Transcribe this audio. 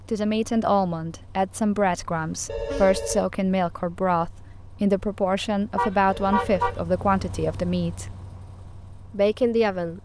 To the meat and almond, add some breadcrumbs, first soak in milk or broth, in the proportion of about 1/5 of the quantity of the meat. Bake in the oven